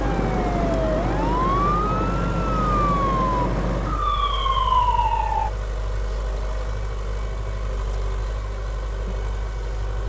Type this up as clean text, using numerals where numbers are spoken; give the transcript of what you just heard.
(no speech)